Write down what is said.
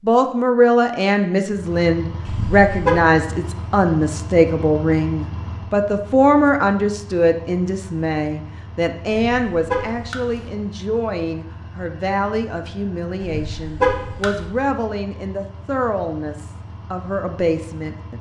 Both Marilla and Mrs. Lynde recognized its unmistakable ring, but the former understood in dismay that Anne was actually enjoying her valley of humiliation, was reveling in the thoroughness of her abasement.